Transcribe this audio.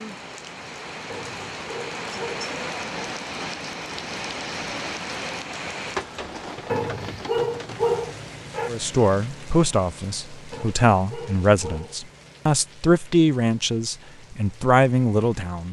A store, post office, hotel, and residence. Past thrifty ranches and thriving little towns.